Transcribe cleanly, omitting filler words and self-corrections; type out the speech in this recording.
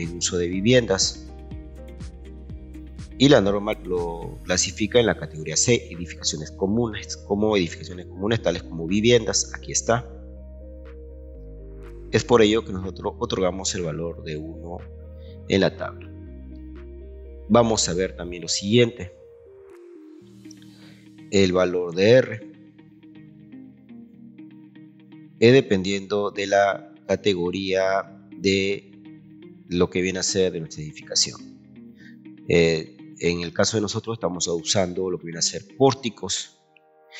uso de viviendas. Y la norma lo clasifica en la categoría C, edificaciones comunes, tales como viviendas. Aquí está. Es por ello que nosotros otorgamos el valor de 1 en la tabla. Vamos a ver también lo siguiente. El valor de R es dependiendo de la categoría de lo que viene a ser de nuestra edificación. En el caso de nosotros estamos usando lo que viene a ser pórticos,